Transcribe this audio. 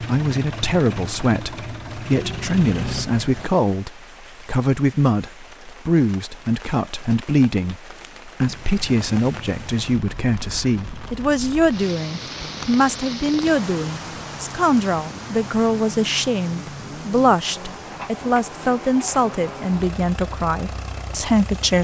I was in a terrible sweat, yet tremulous as with cold, covered with mud, bruised and cut and bleeding, as piteous an object as you would care to see. It was your doing. Must have been your doing. Scoundrel! The girl was ashamed, blushed, at last felt insulted, and began to cry. His handkerchief